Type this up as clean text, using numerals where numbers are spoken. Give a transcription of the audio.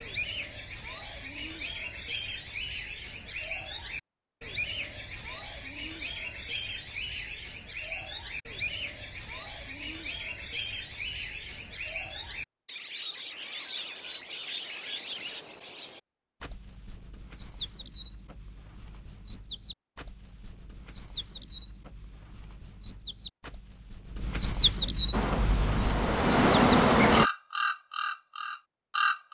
(no speech)